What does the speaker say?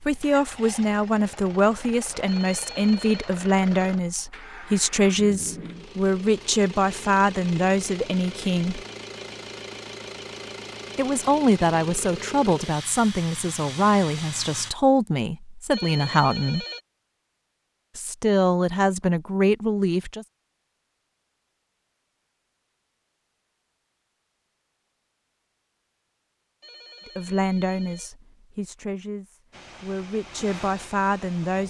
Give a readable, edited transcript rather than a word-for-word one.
Frithiof was now one of the wealthiest and most envied of landowners. His treasures were richer by far than those of any king. "It was only that I was so troubled about something Mrs. O'Reilly has just told me," said Lena Houghton. "Still, it has been a great relief just of landowners. His treasures were richer by far than those